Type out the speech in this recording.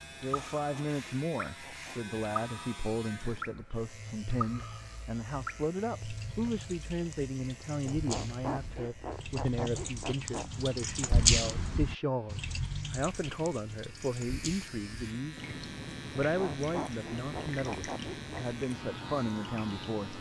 Still 5 minutes more, said the lad as he pulled and pushed at the posts and pins, and the house floated up. Foolishly translating an Italian idiom, I asked her, with an air of deep interest, whether she had yelled, "Discharge." I often called on her, for her intrigues amused me, but I was wise enough not to meddle with them. It had been such fun in the town before.